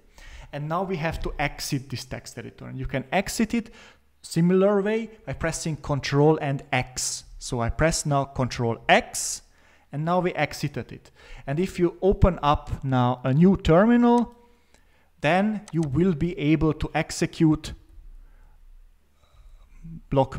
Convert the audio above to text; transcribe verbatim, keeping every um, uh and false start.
And now we have to exit this text editor. And you can exit it similar way by pressing Control and X. So I press now Control X, and now we exited it. And if you open up now a new terminal, then you will be able to execute block